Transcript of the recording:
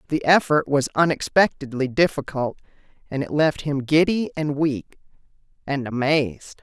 The effort was unexpectedly difficult, and it left him giddy and weak and amazed.